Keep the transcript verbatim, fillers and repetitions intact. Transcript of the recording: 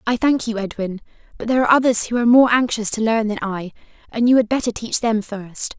I thank you, Edwin, but there are others who are more anxious to learn than I, and you had better teach them first.